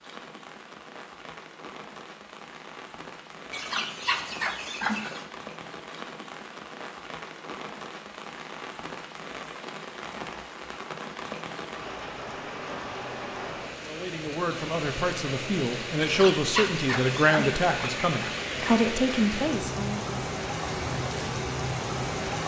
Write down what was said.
Awaiting a word from other parts of the field, and it shows with certainty that a grand attack is coming. Had it taken place already?